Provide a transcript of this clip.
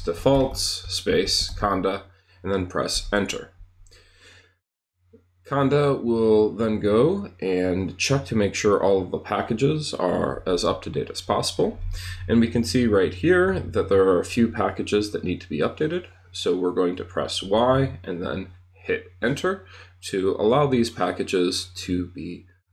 defaults space conda and then press enter. Conda will then go and check to make sure all of the packages are as up-to-date as possible. And we can see right here that there are a few packages that need to be updated. So we're going to press Y and then hit enter to allow these packages to be